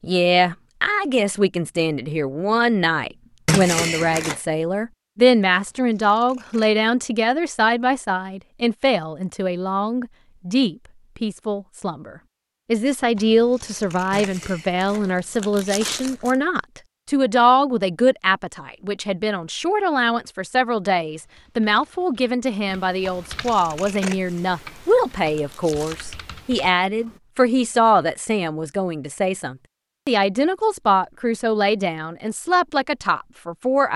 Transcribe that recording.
Yeah, I guess we can stand it here one night, went on the ragged sailor. Then master and dog lay down together side by side and fell into a long, deep, peaceful slumber. Is this ideal to survive and prevail in our civilization or not? To a dog with a good appetite, which had been on short allowance for several days, the mouthful given to him by the old squaw was a mere nothing. "We'll pay, of course," he added, for he saw that Sam was going to say something. The identical spot Crusoe lay down and slept like a top for 4 hours.